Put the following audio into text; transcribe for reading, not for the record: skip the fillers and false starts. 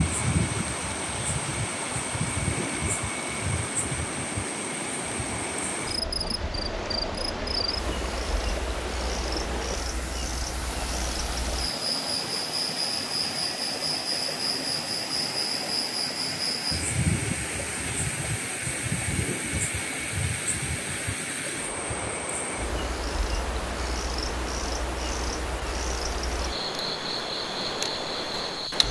(no speech)